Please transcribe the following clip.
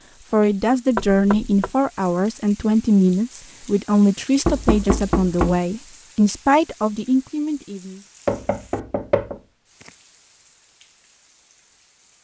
for it does the journey in 4 hours and 20 minutes with only 3 stoppages upon the way, in spite of the inclement evening.